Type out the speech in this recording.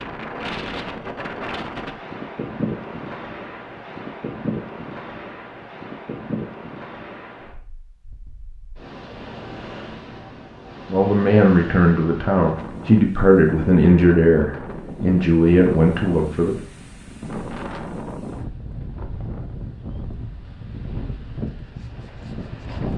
While the man returned to the town, he departed with an injured air, and Juliet went to look for the